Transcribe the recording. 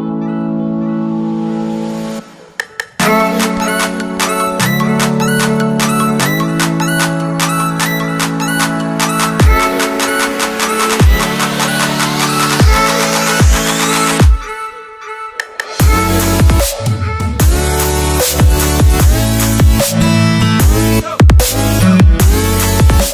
(no speech)